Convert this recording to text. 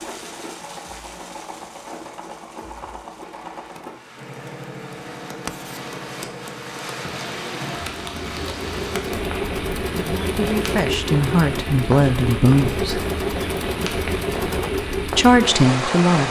Refreshed in heart and blood and bones, charged him to love.